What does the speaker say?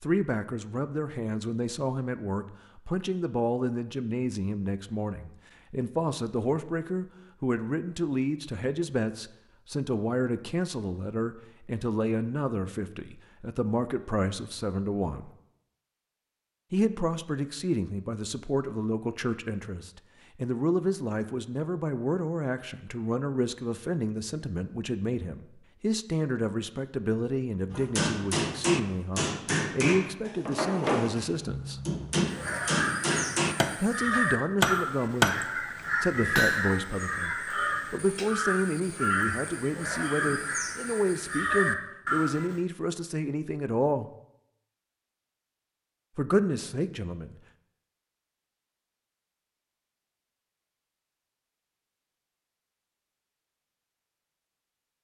3 backers rubbed their hands when they saw him at work punching the ball in the gymnasium next morning. In Fawcett, the horsebreaker, who had written to Leeds to hedge his bets, sent a wire to cancel the letter and to lay another 50 at the market price of 7-1. He had prospered exceedingly by the support of the local church interest, and the rule of his life was never by word or action to run a risk of offending the sentiment which had made him. His standard of respectability and of dignity was exceedingly high, and he expected the same from his assistants. "That's easy done, Mr. Montgomery," said the fat voice publican. "But before saying anything, we had to wait and see whether, in the way of speaking, there was any need for us to say anything at all." "For goodness' sake, gentlemen,"